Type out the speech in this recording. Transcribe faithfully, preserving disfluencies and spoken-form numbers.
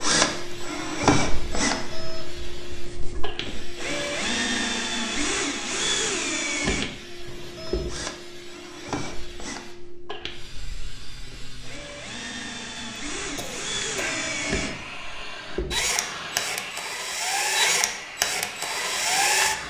(no speech)